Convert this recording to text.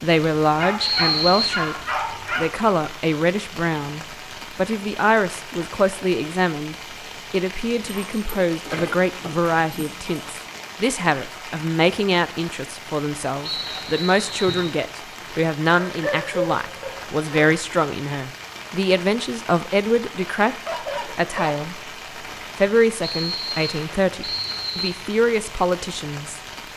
They were large and well-shaped, their colour a reddish-brown, but if the iris was closely examined, it appeared to be composed of a great variety of tints. This habit of making out interests for themselves that most children get, who have none in actual life, was very strong in her. The Adventures of Edward de Crac, a Tale, February 2nd, 1830. The furious politicians,